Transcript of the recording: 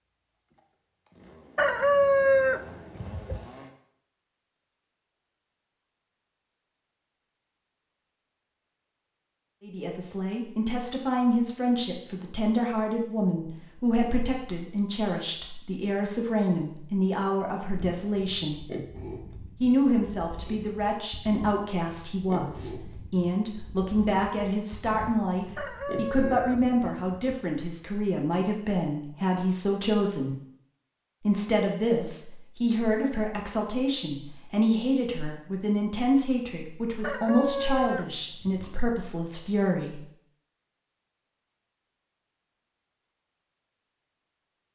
Lady Eversleigh in testifying his friendship for the tender hearted woman who had protected and cherished the heiress of Raynham in the hour of her desolation. He knew himself to be the wretch and outcast he was; and, looking back at his start in life, he could but remember how different his career might have been had he so chosen. Instead of this, he heard of her exaltation, and he hated her with an intense hatred which was almost childish in its purposeless fury.